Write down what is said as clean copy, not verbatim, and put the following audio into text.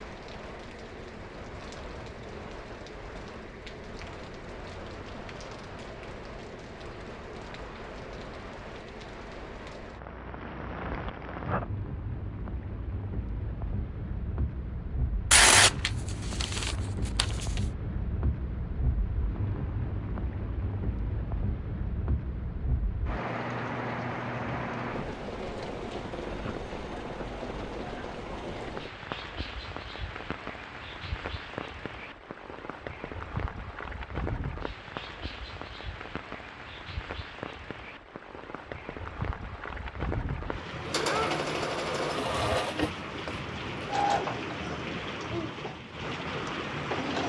(no speech)